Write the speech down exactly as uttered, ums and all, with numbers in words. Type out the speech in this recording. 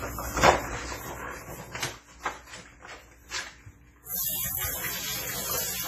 (no speech)